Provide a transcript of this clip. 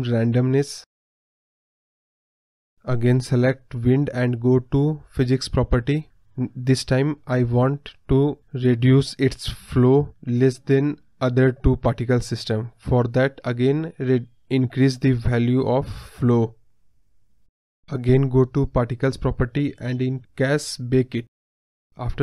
randomness. Again select wind and go to physics property. This time I want to reduce its flow less than other two particle system. For that again increase the value of flow. Again go to particles property and in CAS bake it. After